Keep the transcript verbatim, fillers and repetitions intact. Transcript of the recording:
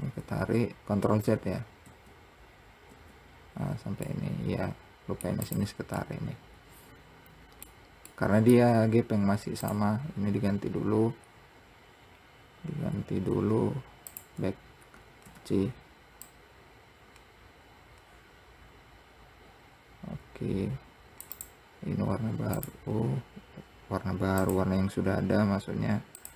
Kita tarik, Ctrl Z ya. Nah, sampai ini ya, lupain sini sekitar ini. Karena dia gepeng masih sama, ini diganti dulu. Diganti dulu back C. Oke. Ini warna baru. Oh, warna baru, warna yang sudah ada maksudnya